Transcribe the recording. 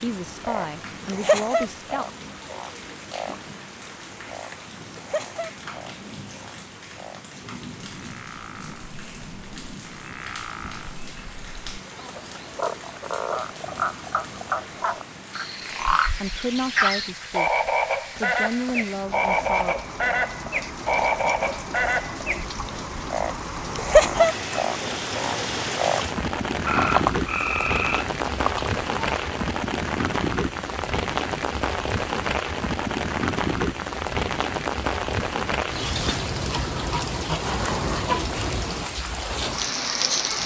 He's a spy, and we shall all be scalped. And could not dare to speak, for genuine love and sorrow.